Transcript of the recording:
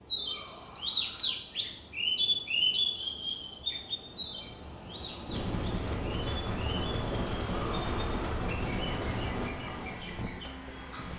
(no speech)